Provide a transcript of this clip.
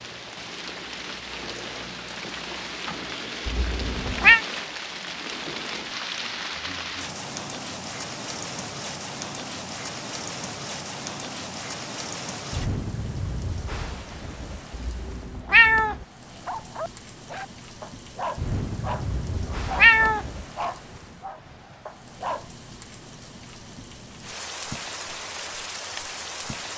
(no speech)